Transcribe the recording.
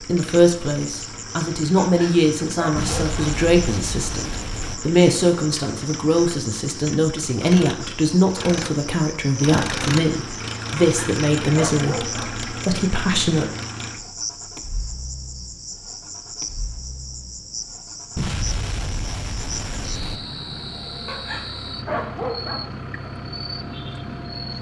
In the first place, as it is not many years since I myself was a draper's assistant, the mere circumstance of a grocer's assistant noticing any act does not alter the character of the act for me. This that made the misery. Let me passionate.